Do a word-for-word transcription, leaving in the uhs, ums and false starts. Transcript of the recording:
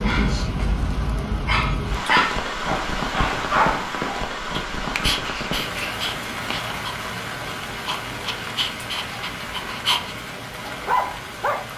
(no speech)